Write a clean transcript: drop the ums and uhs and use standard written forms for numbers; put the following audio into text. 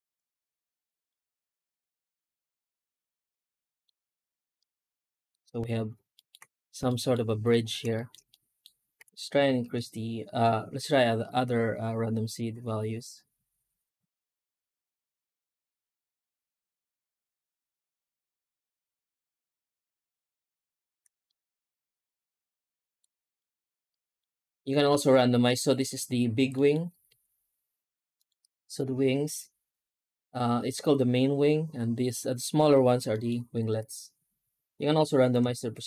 So we have some sort of a bridge here. Let's try and increase the, let's try other random seed values. You can also randomize. So this is the big wing. So the wings, it's called the main wing, and these the smaller ones are the winglets. You can also randomize the